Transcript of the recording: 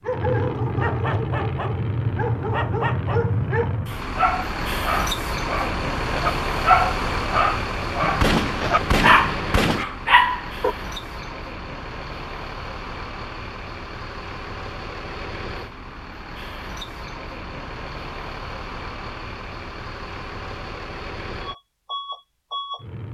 (no speech)